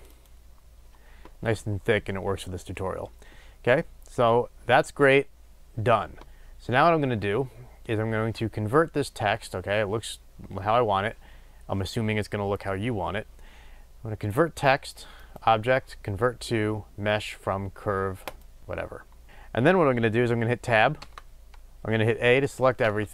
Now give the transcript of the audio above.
Nice and thick, and it works for this tutorial. Okay, so that's great, done. So now what I'm going to do is I'm going to convert this text, okay, it looks how I want it. I'm assuming it's going to look how you want it. I'm going to convert text, object, convert to mesh from curve, whatever. And then what I'm going to do is I'm going to hit tab. I'm going to hit A to select everything.